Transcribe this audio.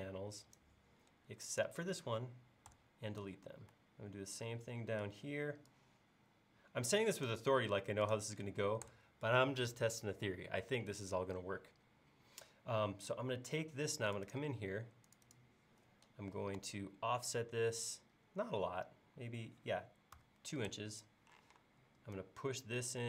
panels except for this one and delete them. I'm gonna do the same thing down here. I'm saying this with authority like I know how this is gonna go, but I'm just testing the theory. I think this is all gonna work. So I'm gonna take this now, I'm gonna come in here. I'm going to offset this, not a lot, maybe, yeah, 2 inches. I'm gonna push this in.